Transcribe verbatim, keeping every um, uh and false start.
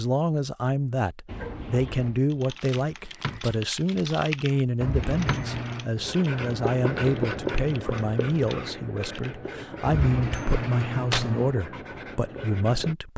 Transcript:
As long as I'm that, they can do what they like. But as soon as I gain an independence, as soon as I am able to pay for my meals," he whispered, "I mean to put my house in order. But you mustn't